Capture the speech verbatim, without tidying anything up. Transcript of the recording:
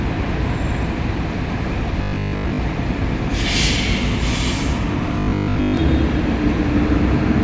(no speech)